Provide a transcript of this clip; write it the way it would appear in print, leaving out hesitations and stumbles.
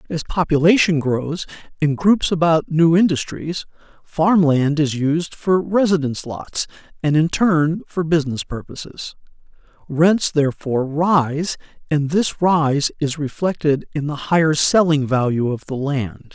As population grows and groups about new industries, farmland is used for residence lots and in turn for business purposes. Rents therefore rise, and this rise is reflected in the higher selling value of the land.